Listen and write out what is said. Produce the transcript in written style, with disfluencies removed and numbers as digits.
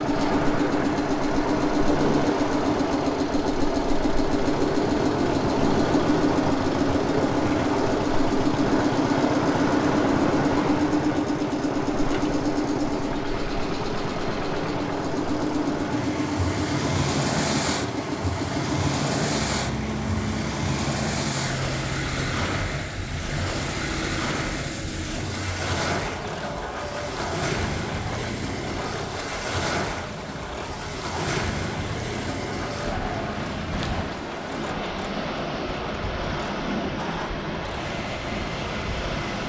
(no speech)